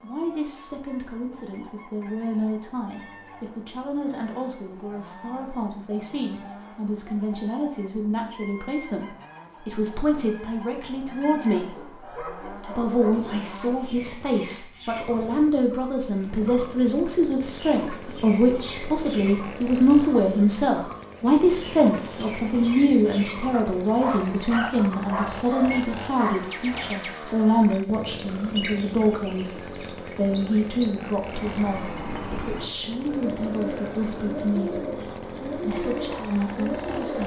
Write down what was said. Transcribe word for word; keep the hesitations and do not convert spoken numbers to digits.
Why this second coincidence if there were no tie? If the Challoners and Oswald were as far apart as they seemed, and as conventionalities would naturally place them? It was pointed directly towards me. Above all, I saw his face, but Orlando Brotherson possessed resources of strength, of which, possibly, he was not aware himself. Why this sense of something new and terrible rising between him and the suddenly beclouded future? Orlando watched him until the door closed. Then he too dropped his mask, which surely the devils had whispered to me. Mister Challoner and Oswald